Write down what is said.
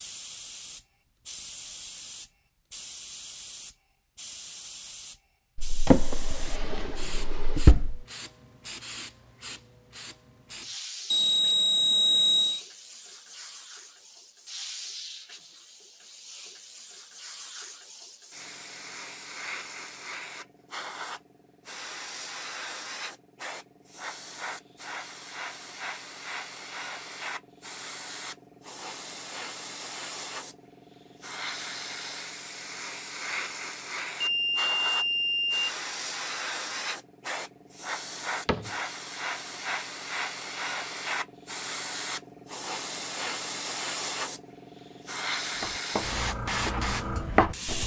(no speech)